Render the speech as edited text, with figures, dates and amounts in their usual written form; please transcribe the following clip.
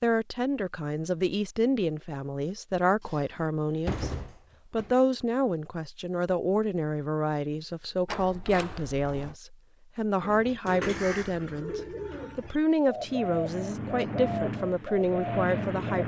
There are tender kinds of the East Indian families that are quite harmonious, but those now in question are the ordinary varieties of so-called Ghent azaleas, and the hardy hybrid rhododendrons. The pruning of tea roses is quite different from the pruning required for the hybrid